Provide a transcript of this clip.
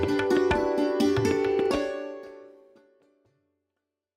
(no speech)